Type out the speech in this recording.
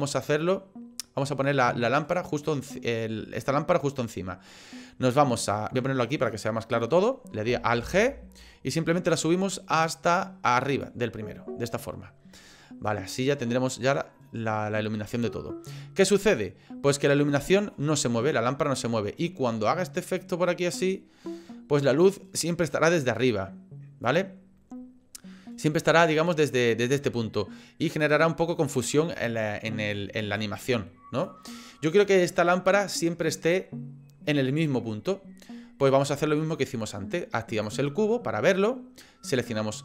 Vamos a hacerlo. Vamos a poner la lámpara justo esta lámpara justo encima. Voy a ponerlo aquí para que sea más claro todo. Le doy al G y simplemente la subimos hasta arriba del primero, de esta forma. Vale, así ya tendremos ya la iluminación de todo. ¿Qué sucede? Pues que la iluminación no se mueve, la lámpara no se mueve. Y cuando haga este efecto por aquí así, pues la luz siempre estará desde arriba, ¿vale? Siempre estará, digamos, desde este punto. Y generará un poco confusión en la animación, ¿no? Yo quiero que esta lámpara siempre esté en el mismo punto. Pues vamos a hacer lo mismo que hicimos antes. Activamos el cubo para verlo. Seleccionamos